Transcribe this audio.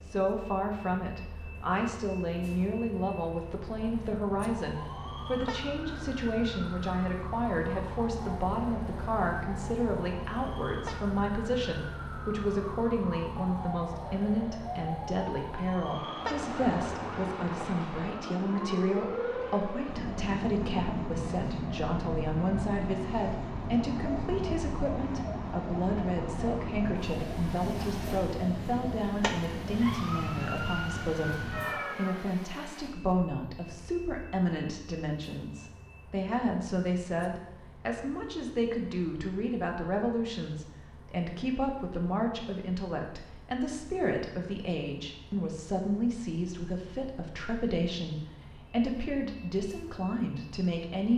So far from it. I still lay nearly level with the plane of the horizon, for the change of situation which I had acquired had forced the bottom of the car considerably outwards from my position, which was accordingly one of the most imminent and deadly peril. His vest was of some bright yellow material. A white taffeted cap was set jauntily on one side of his head, and to complete his equipment, a blood-red silk handkerchief enveloped his throat and fell down in a dainty manner upon his bosom, in a fantastic bow knot of supereminent dimensions. They had, so they said, as much as they could do to read about the revolutions, and keep up with the march of intellect and the spirit of the age, and was suddenly seized with a fit of trepidation, and appeared disinclined to make any